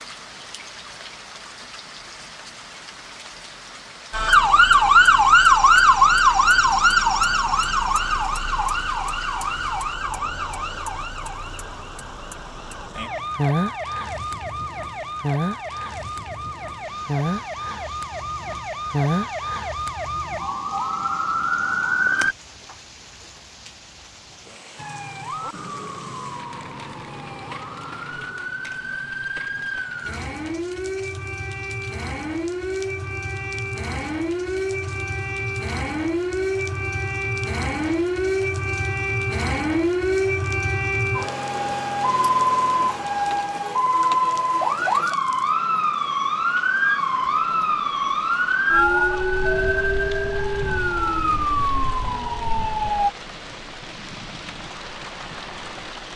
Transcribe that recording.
(no speech)